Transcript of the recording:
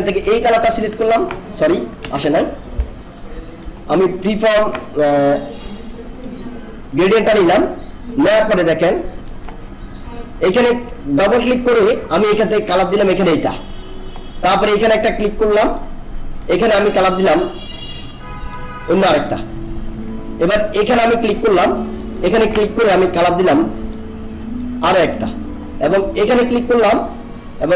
থেকে এই কালারটা সিলেক্ট করলাম, সরি আসে নাই, আমি প্রিফর্ম গ্রেডিয়েন্টটা নিলাম, নেওয়ার পরে দেখেন এখানে ডাবল ক্লিক করে আমি এখান থেকে কালার দিলাম এখানে এইটা, তারপরে এখানে একটা ক্লিক করলাম, এখানে আমি কালার দিলাম অন্য আরেকটা, এবার এখানে আমি ক্লিক করলাম, এখানে ক্লিক করে আমি কালার দিলাম আরো একটা, এবং এখানে ক্লিক করলাম